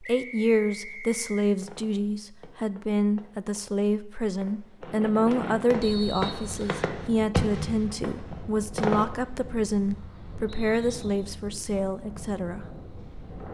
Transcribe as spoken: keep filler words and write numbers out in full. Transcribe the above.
Eight years the slave's duties had been at the slave prison, and among other daily offices he had to attend to was to lock up the prison, prepare the slaves for sale, et cetera.